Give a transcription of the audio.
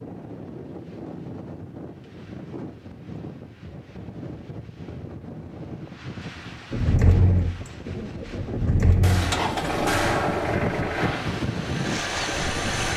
(no speech)